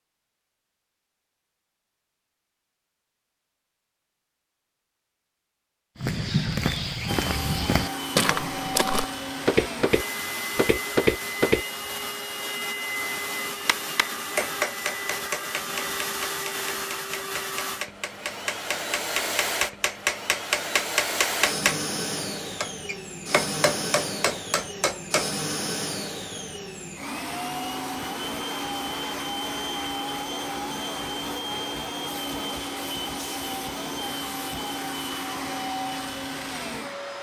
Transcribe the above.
(no speech)